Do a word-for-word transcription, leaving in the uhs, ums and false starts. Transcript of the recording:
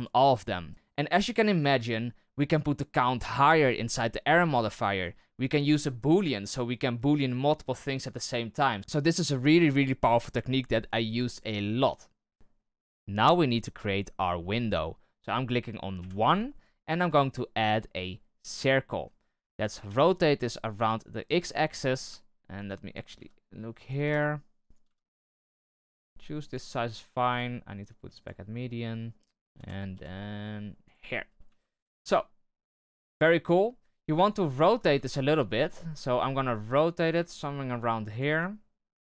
all of them. And as you can imagine, we can put the count higher inside the array modifier. We can use a boolean, so we can boolean multiple things at the same time. So this is a really, really powerful technique that I use a lot. Now we need to create our window. So I'm clicking on one, and I'm going to add a circle. Let's rotate this around the x-axis. And let me actually look here. Choose this size is fine. I need to put this back at median. And then here. So, very cool. You want to rotate this a little bit. So I'm going to rotate it something around here.